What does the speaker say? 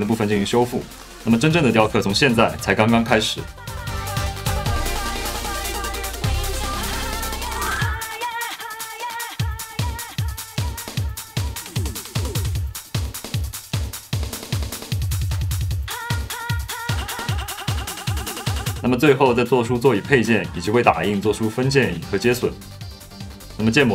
的部分进行修复。那么真正的雕刻从现在才刚刚开始。那么最后再做出座椅配件以及为打印做出分件和接榫。那么建模